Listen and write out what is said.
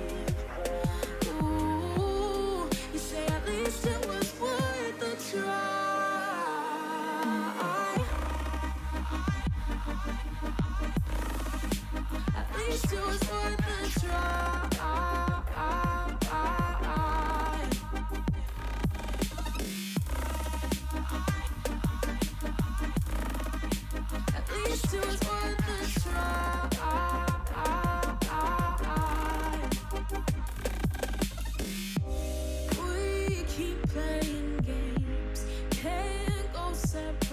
Ooh, you say at least it was worth a try. At least it was worth a try.